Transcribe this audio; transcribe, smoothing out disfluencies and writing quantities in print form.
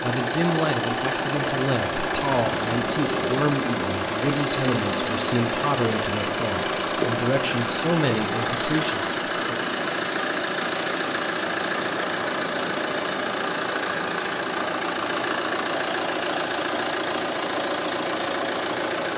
By the dim light of an accidental lamp, tall, antique, worm-eaten, wooden tenements were seen tottering to their fall, in directions so many and capricious